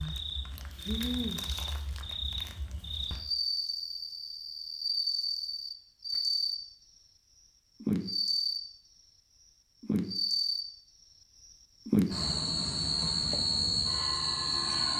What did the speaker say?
(no speech)